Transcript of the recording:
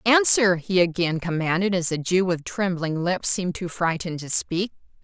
"Answer," he again commanded as the Jew with trembling lips seemed too frightened to speak.